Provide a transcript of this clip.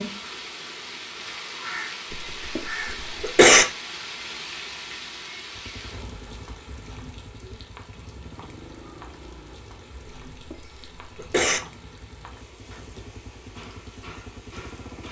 (no speech)